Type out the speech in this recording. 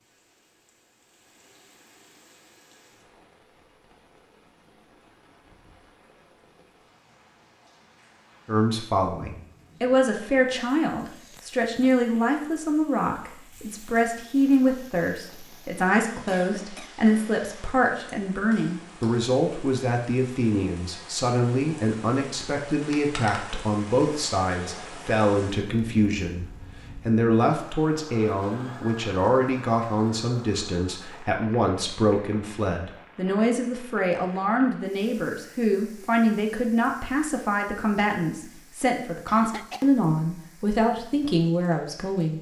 Verbs following. It was a fair child, stretched nearly lifeless on the rock, its breast heaving with thirst, its eyes closed, and its lips parched and burning. The result was that the Athenians, suddenly and unexpectedly attacked on both sides, fell into confusion, and their left towards Eion, which had already got on some distance, at once broke and fled. The noise of the fray alarmed the neighbors, who, finding they could not pacify the combatants, sent for the consul. On and on, without thinking where I was going.